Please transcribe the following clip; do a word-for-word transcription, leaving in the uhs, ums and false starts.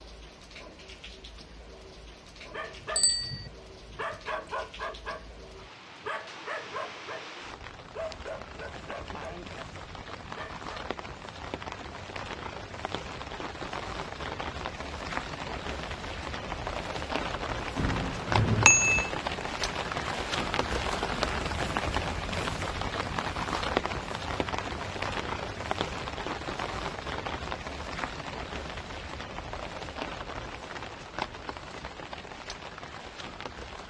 (no speech)